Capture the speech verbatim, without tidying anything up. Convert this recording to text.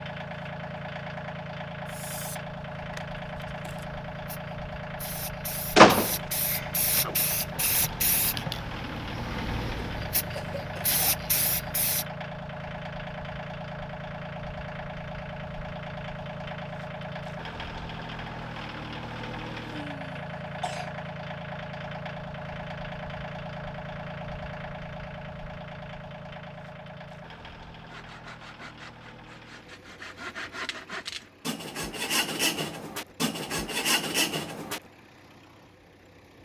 (no speech)